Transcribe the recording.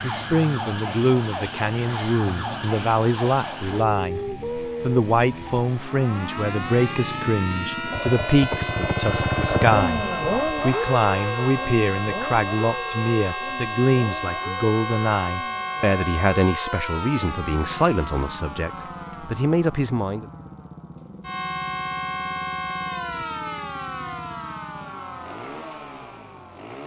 And spring from the gloom of the canyon's womb, in the valley's lap we lie, from the white foam fringe where the breakers cringe to the peaks that tusk the sky. We climb and we peer in the crag-locked mere that gleams like a golden eye. Not that he had any special reason for being silent on the subject, but he made up his mind.